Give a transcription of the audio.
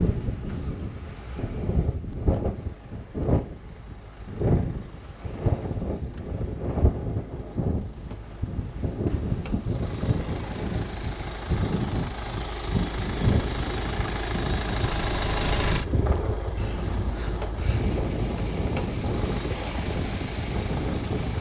(no speech)